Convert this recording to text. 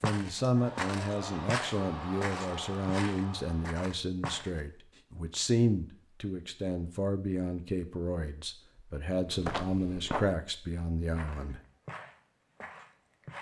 From the summit, one has an excellent view of our surroundings and the ice in the strait, which seemed to extend far beyond Cape Royds, but had some ominous cracks beyond the island.